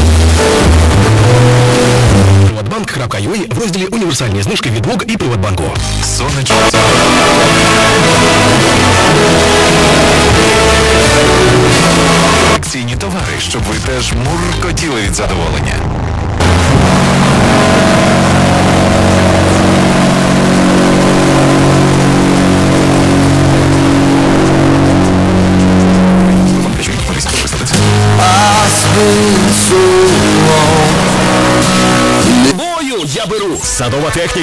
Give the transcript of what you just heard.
Приватбанк.ua в розділі «Універсальні знижки від ВОК і Приватбанку». Сонечко. Акційні товари, щоб ви теж муркотіли від задоволення. Бою я беру! Садова техніка.